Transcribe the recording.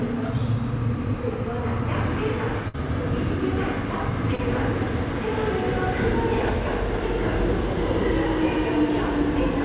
(no speech)